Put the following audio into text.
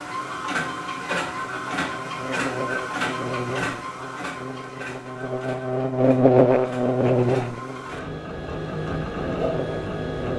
(no speech)